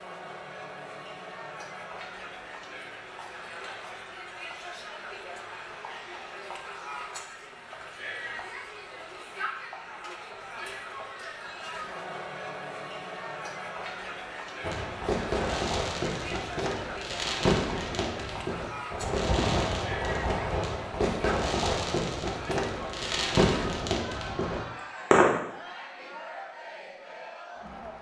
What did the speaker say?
(no speech)